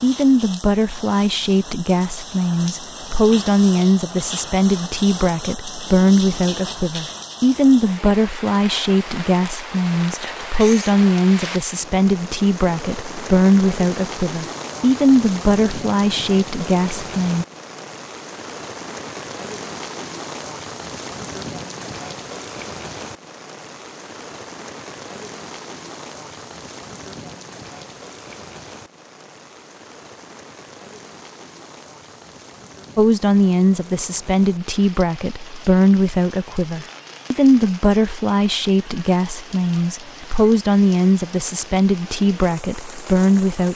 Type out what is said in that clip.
Even the butterfly-shaped gas flames posed on the ends of the suspended T-bracket burned without a quiver. Even the butterfly-shaped gas flames posed on the ends of the suspended T-bracket burned without a quiver. Even the butterfly-shaped gas flame. Posed on the ends of the suspended T-bracket burned without a quiver. Even the butterfly-shaped gas flames posed on the ends of the suspended T-bracket burned without